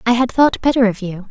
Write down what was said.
I had thought better of you.